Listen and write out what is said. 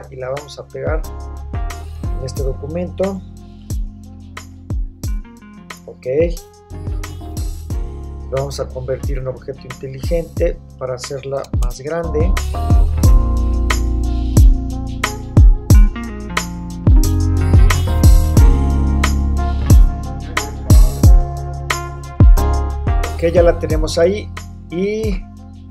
y la vamos a pegar en este documento. Ok, lo vamos a convertir en objeto inteligente para hacerla más grande. Ok, ya la tenemos ahí y